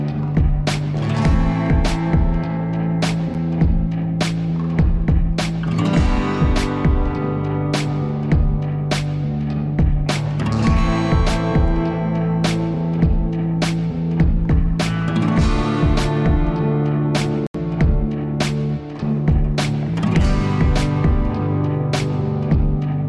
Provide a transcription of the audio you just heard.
(no speech)